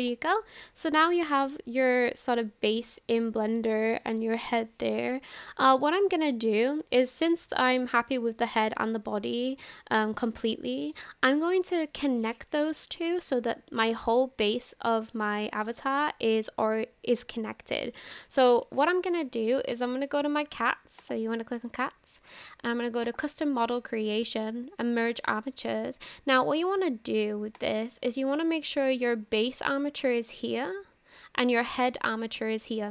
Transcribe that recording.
There you go. So now you have your sort of base in Blender and your head there. What I'm gonna do is, since I'm happy with the head and the body completely, I'm going to connect those two so that my whole base of my avatar is connected. So what I'm gonna do is I'm gonna go to my cats. So you want to click on cats, and I'm gonna go to custom model creation and merge armatures. Now what you want to do with this is you want to make sure your base armature is here and your head armature is here.